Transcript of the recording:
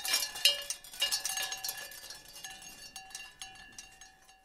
(no speech)